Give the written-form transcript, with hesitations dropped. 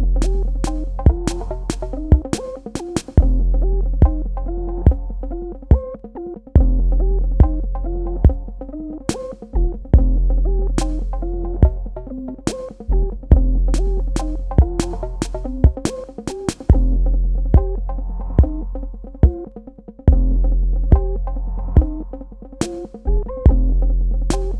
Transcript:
(no speech)